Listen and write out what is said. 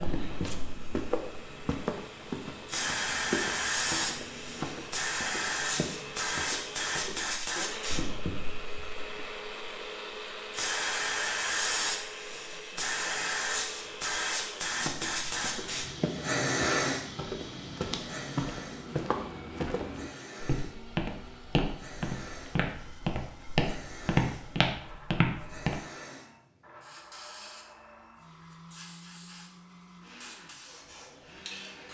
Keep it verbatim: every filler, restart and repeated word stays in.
(no speech)